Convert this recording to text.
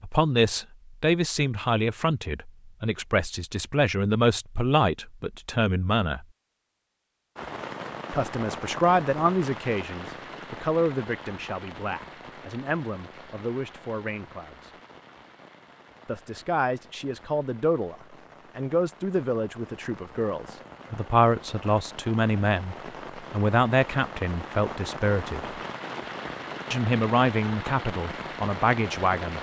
Upon this Davies seemed highly affronted, and expressed his displeasure in the most polite but determined manner. Custom has prescribed that on these occasions the color of the victim shall be black, as an emblem of the wished-for rain clouds. Thus disguised, she is called the Dodola, and goes through the village with a troop of girls. The pirates had lost too many men, and without their captain felt dispirited. Imagine him arriving in the capital on a baggage wagon,